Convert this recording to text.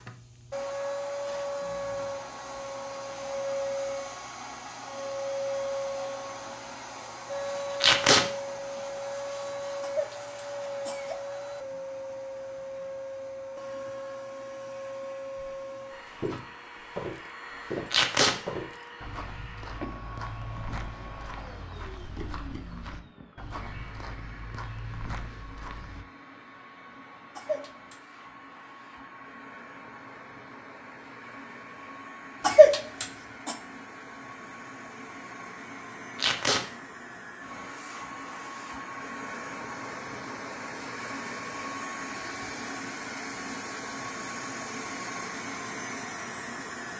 (no speech)